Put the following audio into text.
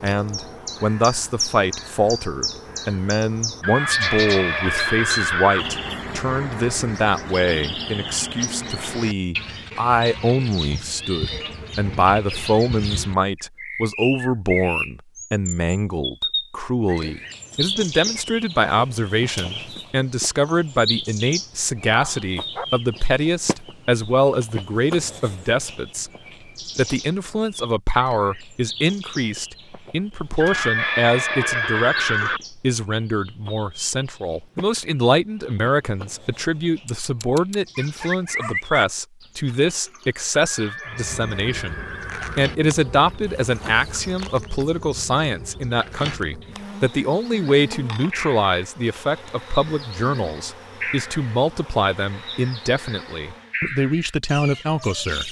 And when thus the fight faltered, and men, once bold with faces white, turned this and that way in excuse to flee, I only stood, and by the foeman's might was overborne and mangled cruelly. It has been demonstrated by observation and discovered by the innate sagacity of the pettiest as well as the greatest of despots that the influence of a power is increased in proportion as its direction is rendered more central. The most enlightened Americans attribute the subordinate influence of the press to this excessive dissemination, and it is adopted as an axiom of political science in that country that the only way to neutralize the effect of public journals is to multiply them indefinitely. They reached the town of Alcocer,